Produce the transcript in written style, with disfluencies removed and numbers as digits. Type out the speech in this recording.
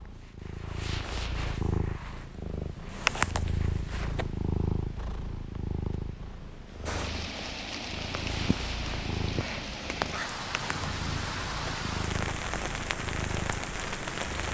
(no speech)